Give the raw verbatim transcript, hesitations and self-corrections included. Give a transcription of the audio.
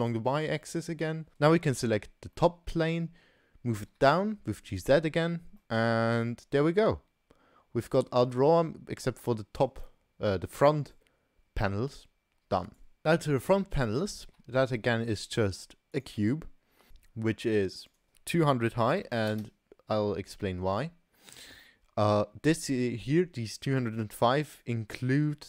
along the y-axis again. Now we can select the top plane, move it down with G Z again, and there we go. We've got our drawer, except for the top, uh, the front panels, done. Now to the front panels, that again is just a cube, which is two hundred high, and I'll explain why. Uh, this here, these two hundred five include